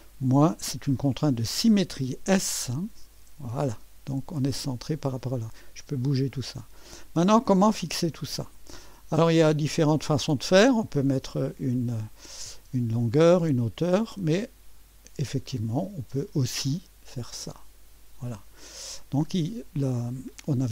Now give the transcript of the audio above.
Moi, c'est une contrainte de symétrie S. Hein. Voilà, donc on est centré par rapport à là. Je peux bouger tout ça. Maintenant, comment fixer tout ça? Alors, il y a différentes façons de faire. On peut mettre une longueur, une hauteur, mais effectivement, on peut aussi faire ça. Voilà. Donc, on avait